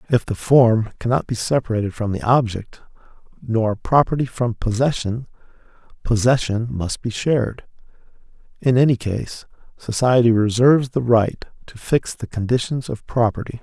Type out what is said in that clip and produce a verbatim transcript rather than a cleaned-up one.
If the form cannot be separated from the object, nor property from possession, possession must be shared. In any case, society reserves the right to fix the conditions of property.